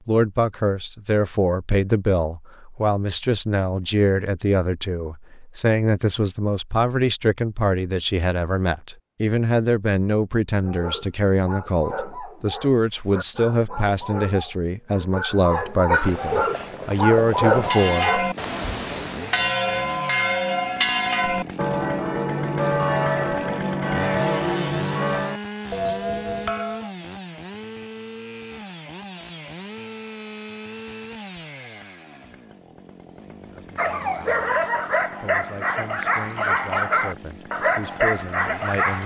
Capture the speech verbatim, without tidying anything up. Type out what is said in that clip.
Lord Buckhurst, therefore, paid the bill, while Mistress Nell jeered at the other two, saying that this was the most poverty-stricken party that she had ever met. Even had there been no pretenders to carry on the cult, the Stuarts would still have passed into history as much loved by the people. A year or two before, whose poison might